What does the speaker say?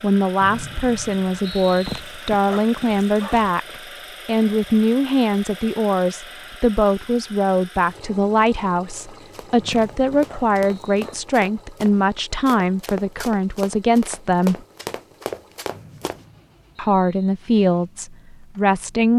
When the last person was aboard, Darling clambered back, and with new hands at the oars, the boat was rowed back to the lighthouse, a trip that required great strength and much time, for the current was against them. Hard in the fields, resting